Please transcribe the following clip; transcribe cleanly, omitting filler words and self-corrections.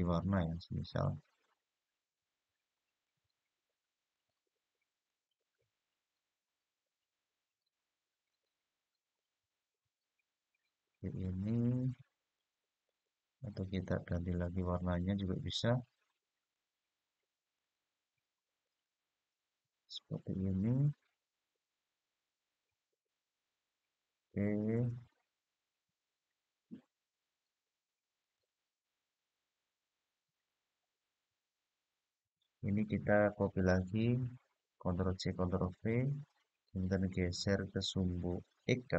warna ya, misal ini, atau kita ganti lagi warnanya juga bisa seperti ini. Oke, ini kita copy lagi, Ctrl C Ctrl V, kemudian geser ke sumbu X